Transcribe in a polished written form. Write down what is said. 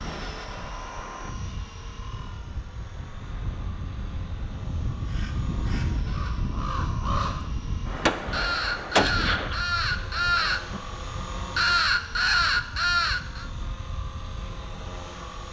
(no speech)